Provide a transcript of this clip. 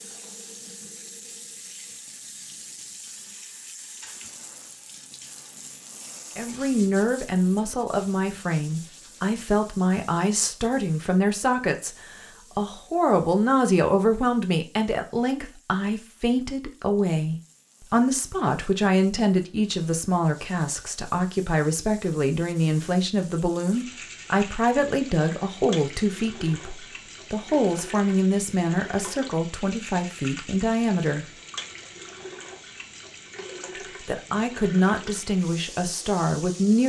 Every nerve and muscle of my frame, I felt my eyes starting from their sockets. A horrible nausea overwhelmed me, and at length I fainted away. On the spot which I intended each of the smaller casks to occupy respectively during the inflation of the balloon, I privately dug a hole 2 feet deep, the holes forming in this manner a circle 25 feet in diameter. That I could not distinguish a star with near